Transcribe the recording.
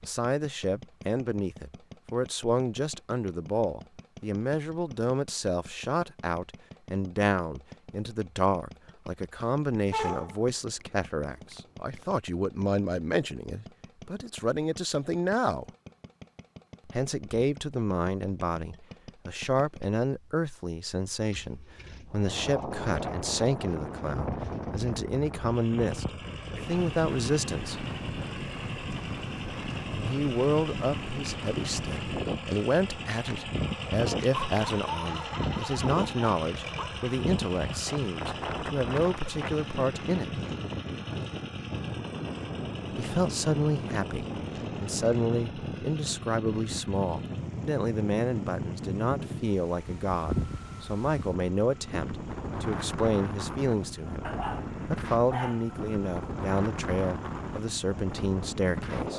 beside the ship and beneath it, for it swung just under the ball. The immeasurable dome itself shot out and down into the dark, like a combination of voiceless cataracts. I thought you wouldn't mind my mentioning it, but it's running into something now. Hence it gave to the mind and body a sharp and unearthly sensation when the ship cut and sank into the cloud, as into any common mist, a thing without resistance. He whirled up his heavy stick and went at it as if at an arm. It is not knowledge, for the intellect seems to have no particular part in it. He felt suddenly happy, and suddenly indescribably small. Evidently the man in buttons did not feel like a god, so Michael made no attempt to explain his feelings to him, but followed him meekly enough down the trail of the serpentine staircase.